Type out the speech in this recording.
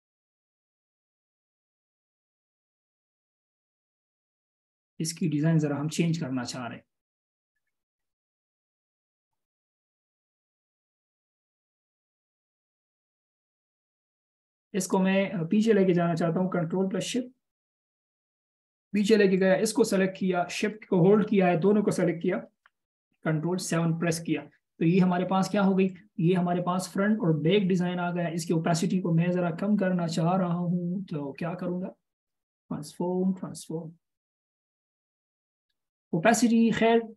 इसकी डिजाइन जरा हम चेंज करना चाह रहे हैं। इसको मैं पीछे लेके जाना चाहता हूँ, कंट्रोल प्लस शिफ्ट, पीछे लेके गया, इसको सेलेक्ट किया, शिफ्ट को होल्ड किया है, दोनों को सेलेक्ट किया, कंट्रोल 7 प्रेस किया, तो ये हमारे पास क्या हो गई, ये हमारे पास फ्रंट और बैक डिजाइन आ गया। इसकी ओपेसिटी को मैं जरा कम करना चाह रहा हूँ, तो क्या करूँगा, ट्रांसफॉर्म। ओपेसिटी खैर